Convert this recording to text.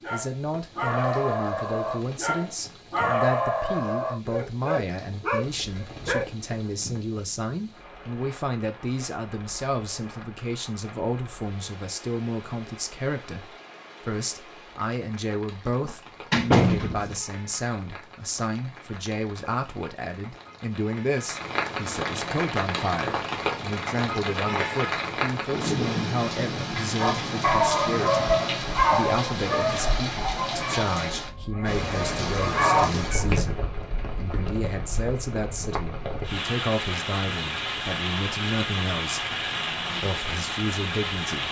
Is it not another remarkable coincidence, that the p in both Maya and Phoenician should contain the singular sign? And we find that these are themselves simplifications of older forms of a still more complex character. First, I and j were both indicated by the same sound. A sign for j was afterward added. In doing this, he set his coat on fire, and he trampled it underfoot. He unfortunately, however, preserved for posterity the alphabet of his people. To charge, he made haste to Rhodes to meet Caesar, and Padilla had sailed to that city. He took off his diadem, but he omitted nothing else of his usual dignity.